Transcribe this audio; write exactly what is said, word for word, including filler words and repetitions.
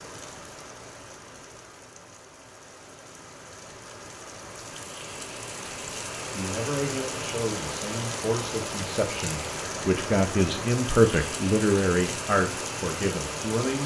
Never able to show the same force of conception which got his imperfect literary art forgiven. Willing